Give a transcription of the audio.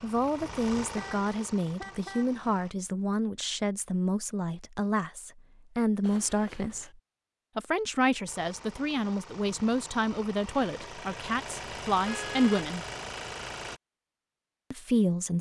Of all the things that God has made, the human heart is the one which sheds the most light, alas, and the most darkness. A French writer says the 3 animals that waste most time over their toilet are cats, flies, and women. Feels and